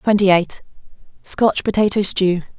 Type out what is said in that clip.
28. Scotch potato stew.